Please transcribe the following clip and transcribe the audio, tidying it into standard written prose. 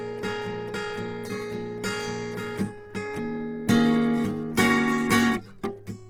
(no speech)